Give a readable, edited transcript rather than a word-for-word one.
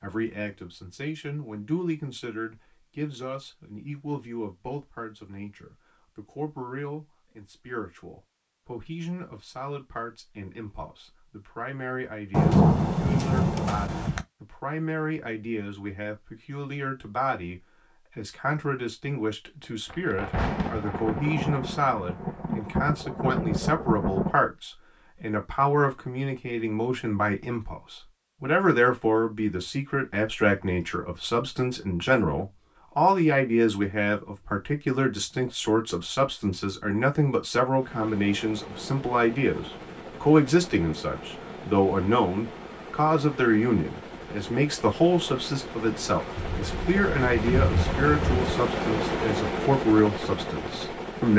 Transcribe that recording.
Every active sensation, when duly considered, gives us an equal view of both parts of nature, the corporeal and spiritual, cohesion of solid parts and impulse, the primary ideas peculiar to body. The primary ideas we have peculiar to body, as contradistinguished to spirit, are the cohesion of solid, and consequently separable, parts, and a power of communicating motion by impulse. Whatever, therefore, be the secret abstract nature of substance in general, all the ideas we have of particular distinct sorts of substances are nothing but several combinations of simple ideas, coexisting in such, though unknown, cause of their union, as makes the whole subsist of itself. As clear an idea of spiritual substance as of corporeal substance.